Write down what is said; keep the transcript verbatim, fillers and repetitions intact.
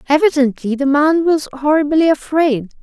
Evidently, the man was horribly afraid.